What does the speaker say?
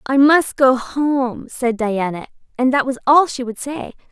"I must go home," said Diana, and that was all she would say.